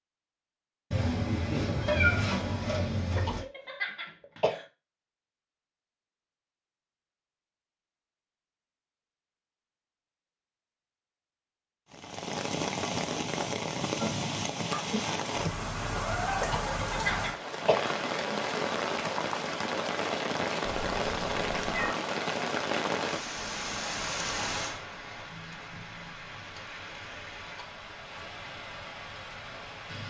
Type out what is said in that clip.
(no speech)